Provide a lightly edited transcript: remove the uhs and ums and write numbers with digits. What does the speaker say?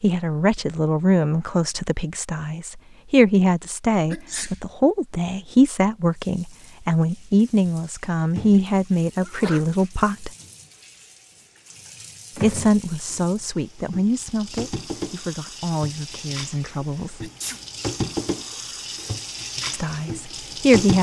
He had a wretched little room close to the pigsties. Here he had to stay, but the whole day he sat working, and when evening was come, he had made a pretty little pot. Its scent was so sweet that when you smelt it, you forgot all your cares and troubles. Here he had